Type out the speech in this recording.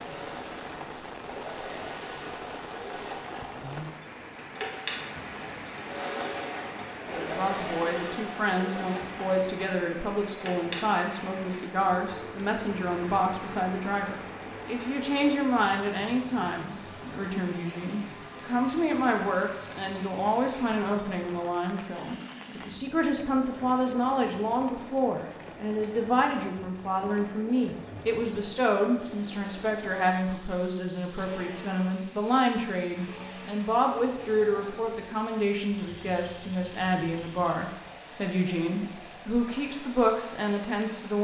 About the boy, the two friends, once boys together at a public school inside, smoking cigars, the messenger on the box beside the driver. "If you change your mind at any time," returned Eugene, "come to me at my works, and you'll always find an opening in the lime kiln." "But the secret has come to Father's knowledge long before, and it has divided you from Father and from me." "It was bestowed," Mr. Inspector having proposed as an appropriate sentiment, "the lime trade," and Bob withdrew to report the commendations of his guest to Miss Abby in the bar. Said Eugene, "Who keeps the books and attends to the